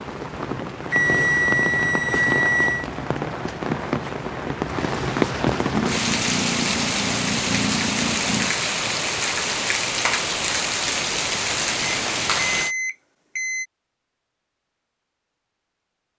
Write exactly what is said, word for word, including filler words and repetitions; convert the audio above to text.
(no speech)